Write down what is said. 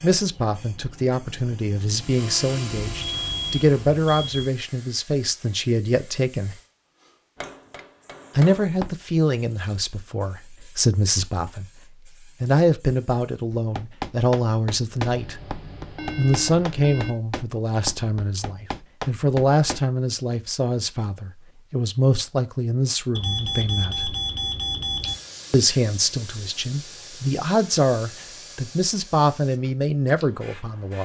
Mrs. Poffin took the opportunity of his being so engaged to get a better observation of his face than she had yet taken. "I never had the feeling in the house before," said Mrs. Poffin, "and I have been about it alone at all hours of the night." When the son came home for the last time in his life, and for the last time in his life saw his father, it was most likely in this room that they met. His hand still to his chin. "The odds are that Mrs. Poffin and me may never go upon the water.